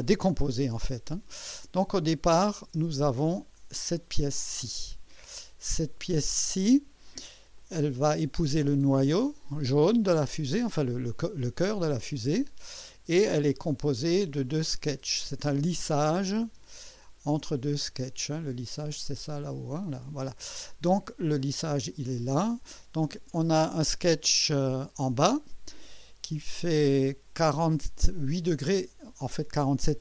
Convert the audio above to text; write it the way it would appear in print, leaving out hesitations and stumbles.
décomposer en fait. Donc au départ, nous avons cette pièce-ci. Cette pièce-ci, elle va épouser le noyau jaune de la fusée, enfin le cœur de la fusée, et elle est composée de 2 sketchs. C'est un lissage entre 2 sketchs. Le lissage, c'est ça là-haut. Là, voilà. Donc le lissage, il est là. Donc on a un sketch en bas qui fait 48 degrés, en fait 47